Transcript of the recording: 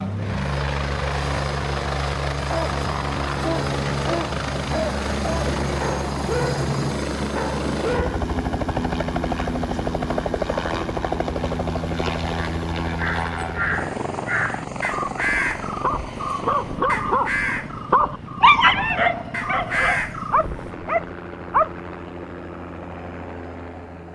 (no speech)